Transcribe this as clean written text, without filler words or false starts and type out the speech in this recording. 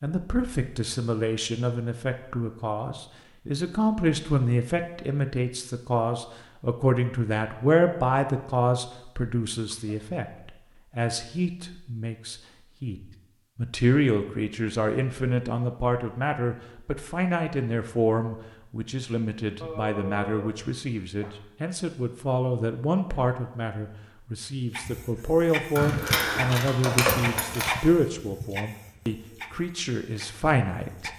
And the perfect assimilation of an effect to a cause is accomplished when the effect imitates the cause according to that whereby the cause produces the effect, as heat makes heat. Material creatures are infinite on the part of matter, but finite in their form, which is limited by the matter which receives it. Hence it would follow that one part of matter receives the corporeal form and another receives the spiritual form. The creature is finite,